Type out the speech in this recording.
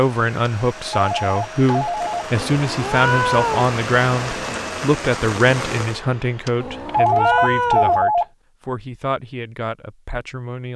over and unhooked Sancho, who, as soon as he found himself on the ground, looked at the rent in his hunting coat and was grieved to the heart, for he thought he had got a patrimonial